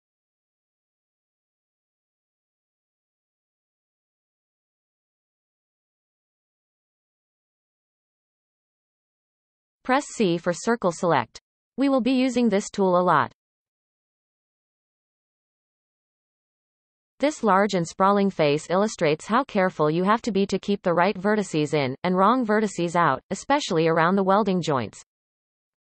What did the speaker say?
Press C for circle select. We will be using this tool a lot. This large and sprawling face illustrates how careful you have to be to keep the right vertices in, and wrong vertices out, especially around the welding joints.